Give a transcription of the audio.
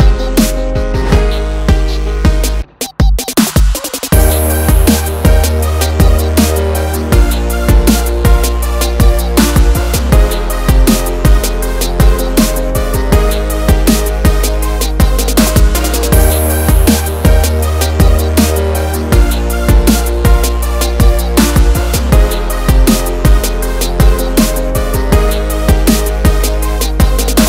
(no speech)